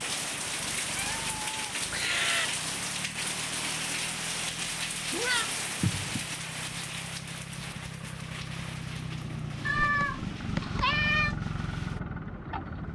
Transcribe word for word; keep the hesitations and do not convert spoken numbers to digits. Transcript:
(no speech)